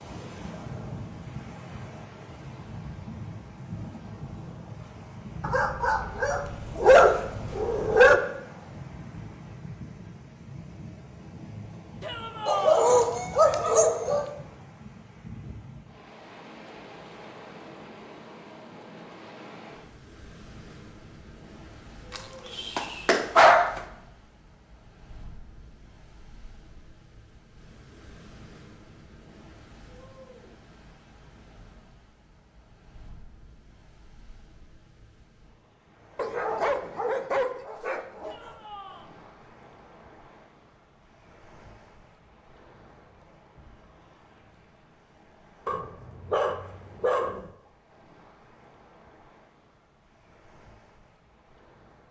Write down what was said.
(no speech)